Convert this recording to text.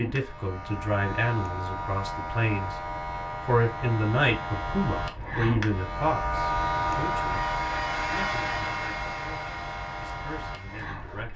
difficult to drive animals across the plains, for if in the night a puma, or even a fox, approaches, nothing can prevent the horses dispersing in every direction.